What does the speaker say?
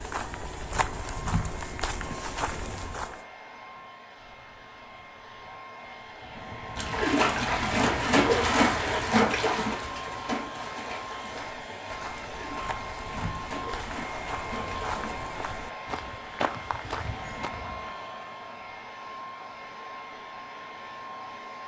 (no speech)